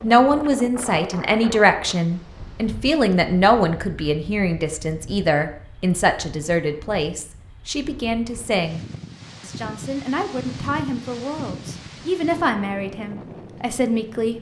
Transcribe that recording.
No one was in sight in any direction, and feeling that no one could be in hearing distance either, in such a deserted place, she began to sing. Johnson, and I wouldn't tie him for worlds, even if I married him, I said meekly.